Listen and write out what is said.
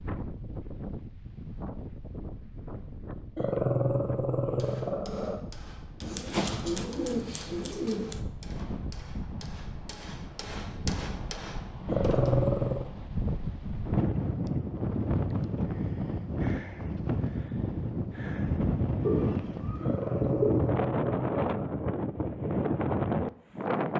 (no speech)